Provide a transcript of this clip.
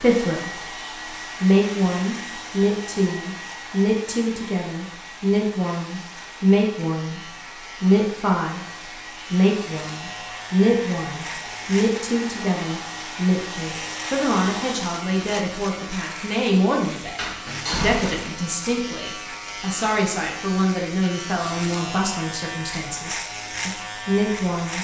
Fifth row. Make 1, knit 2 together, knit 1, make 1, knit 5, make 1, knit 1, knit 2 together, knit 3. Further on, a hedgehog lay dead athwart the path, nay, more than dead, decadent distinctly, a sorry sight for one that had known the fellow in more bustling circumstances. Knit 1,